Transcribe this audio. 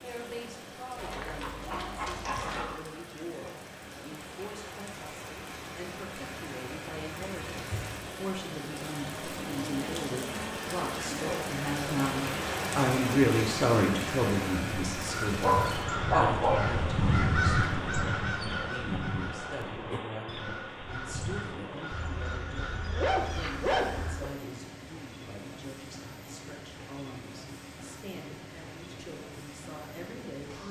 I'm really sorry to trouble you, Mrs. Scobell.